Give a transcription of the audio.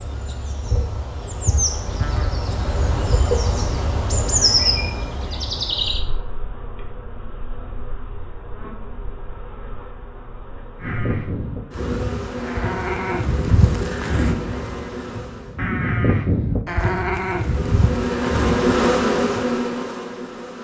(no speech)